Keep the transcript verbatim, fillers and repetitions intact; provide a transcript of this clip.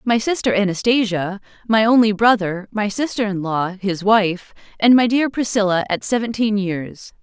My sister Anastasia, my only brother, my sister-in-law, his wife, and my dear Priscilla at seventeen years.